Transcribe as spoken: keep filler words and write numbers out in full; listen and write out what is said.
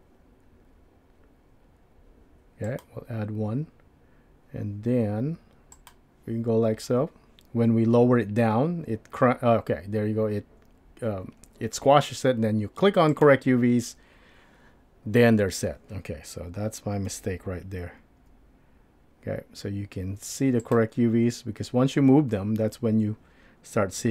Okay, we'll add one, and then we can go like so. When we lower it down, it cr uh, okay, there you go. It um, it squashes it, and then you click on correct U Vs. Then they're set. Okay, so that's my mistake right there. Okay, so you can see the correct U Vs, because once you move them, that's when you start seeing